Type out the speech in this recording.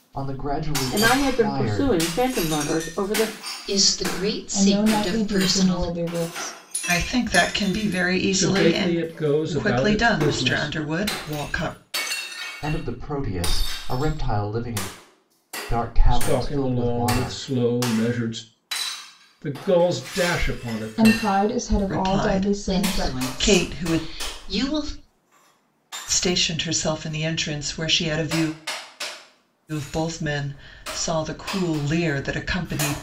on the gradually and I have been pursuing phantom runners over the... Is the great secret of personal... I think that can be very easily and quickly done, Mr. Underwood. Walcott. And of the Proteus, a reptile living in dark caverns filled with water. With slow, measured... The gulls dash upon it. And pride is head of all deadly sins. Kate, who had stationed herself in the entrance where she had a view of both men, saw the cruel leer that accompanied